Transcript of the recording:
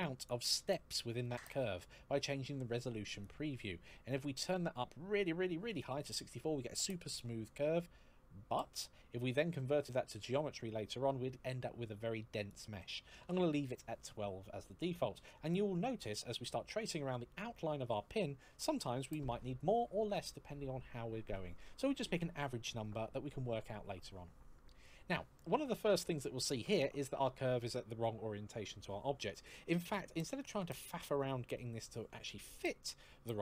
amount of steps within that curve by changing the resolution preview. And if we turn that up really, really, really high to 64, we get a super smooth curve. But if we then converted that to geometry later on, we'd end up with a very dense mesh. I'm going to leave it at 12 as the default. And you'll notice as we start tracing around the outline of our pin, sometimes we might need more or less depending on how we're going. So we just pick an average number that we can work out later on. Now, one of the first things that we'll see here is that our curve is at the wrong orientation to our object. In fact, instead of trying to faff around getting this to actually fit the